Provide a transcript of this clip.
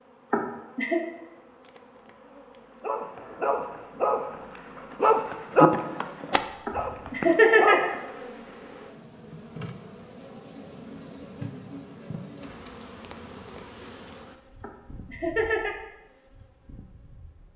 (no speech)